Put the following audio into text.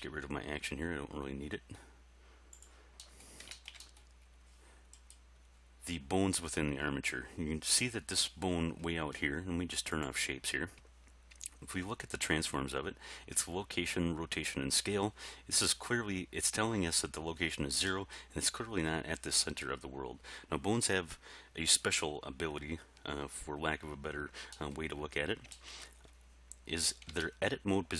get rid of my action here. I don't really need it. The bones within the armature. You can see that this bone way out here, and we just turn off shapes here. If we look at the transforms of it, its location, rotation, and scale, this is clearly, it's telling us that the location is 0, and it's clearly not at the center of the world. Now bones have a special ability, for lack of a better way to look at it, is their edit mode position.